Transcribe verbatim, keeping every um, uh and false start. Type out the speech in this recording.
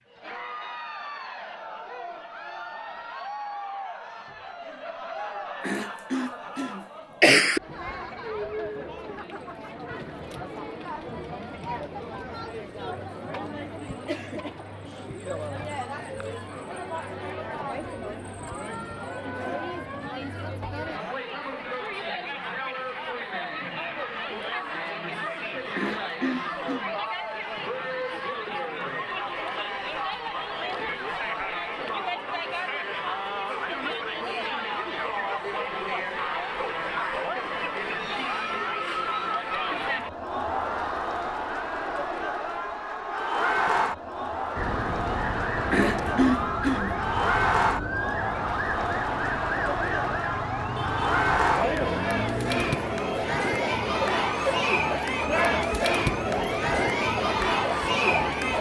(no speech)